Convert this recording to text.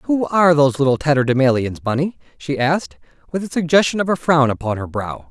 "Who are those little tatterdemalions, Bunny?" she asked, with a suggestion of a frown upon her brow.